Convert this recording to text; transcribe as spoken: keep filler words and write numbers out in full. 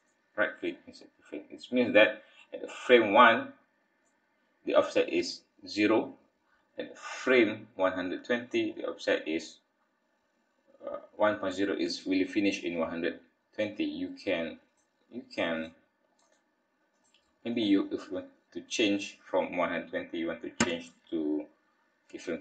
right frame inside the frame. It means that at the frame one, the offset is zero. At frame one hundred twenty, the offset is uh, one point zero is really finished in one hundred twenty. You can you can maybe you if you want to change from one hundred twenty, you want to change to different